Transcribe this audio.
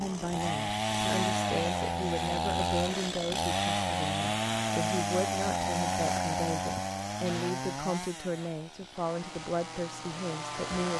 him by name, to understand that he would never abandon those who trusted in him, that he would not turn his back from danger, and leave the Comte de Tournay to fall into the bloodthirsty hands that knew